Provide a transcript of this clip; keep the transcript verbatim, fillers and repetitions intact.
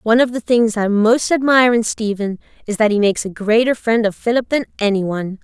One of the things I most admire in Stephen is that he makes a greater friend of Philip than anyone.